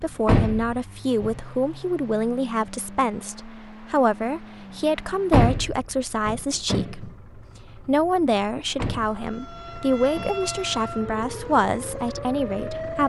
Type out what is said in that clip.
before him not a few with whom he would willingly have dispensed. However, he had come there to exercise his cheek. No one there should cow him. The wig of Mr. Chaffanbrass was, at any rate,